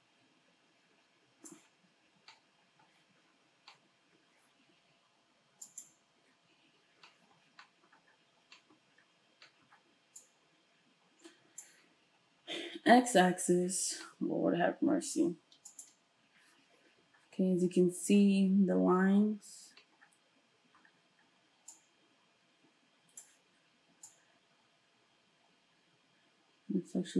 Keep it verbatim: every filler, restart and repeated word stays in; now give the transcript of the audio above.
X-axis, Lord have mercy. Okay, as you can see, the lines. It's actually